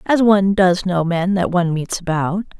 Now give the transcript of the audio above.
as one does know men that one meets about.